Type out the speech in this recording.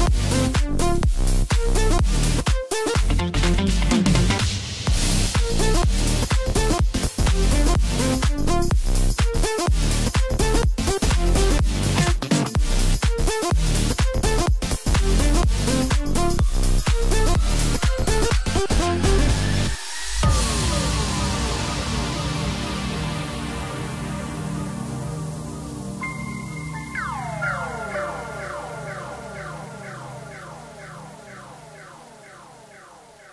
(no speech)